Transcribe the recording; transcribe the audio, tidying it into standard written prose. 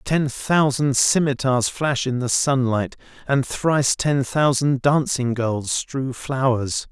10,000 scimitars flash in the sunlight, and thrice 10,000 dancing girls strew flowers.